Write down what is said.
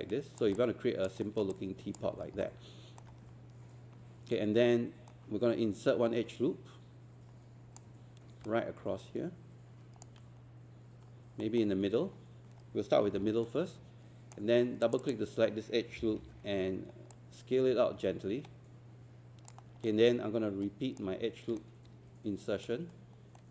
like this. So you want to create a simple looking teapot like that. Okay, and then we're going to insert one edge loop right across here, maybe in the middle. We'll start with the middle first, and then double click to select this edge loop and scale it out gently. And then I'm going to repeat my edge loop insertion